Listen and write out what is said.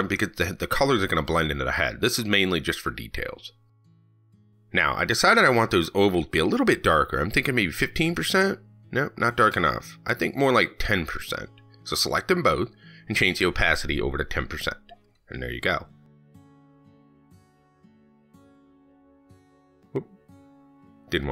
because the colors are going to blend into the head. This is mainly just for details. Now, I decided I want those ovals to be a little bit darker. I'm thinking maybe 15%. No, not dark enough. I think more like 10%. So select them both and change the opacity over to 10%. And there you go. Whoop. Didn't want